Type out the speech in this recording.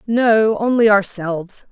No, only ourselves.